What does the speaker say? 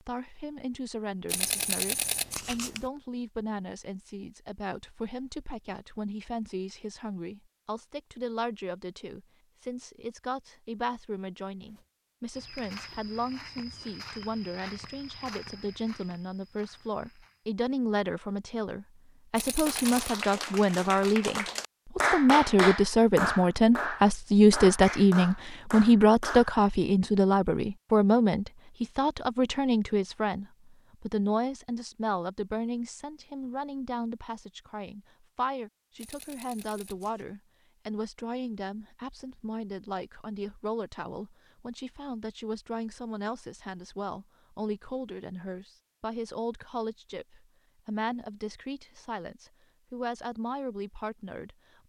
Starve him into surrender, Mrs. Meredith, and don't leave bananas and seeds about for him to peck at when he fancies he's hungry. I'll stick to the larger of the two, since it's got a bathroom adjoining." Mrs. Prince had long since ceased to wonder at the strange habits of the gentleman on the first floor. "A dunning letter from a tailor. I suppose he must have got wind of our leaving." "What's the matter with the servants, Morton?" asked Eustace that evening, when he brought the coffee into the library. For a moment he thought of returning to his friend, but the noise and the smell of the burning sent him running down the passage crying, "Fire!" She took her hands out of the water, and was drying them absent-minded like on the roller towel, when she found that she was drying someone else's hand as well, only colder than hers. By his old college gyp, a man of discreet silence, who was admirably partnered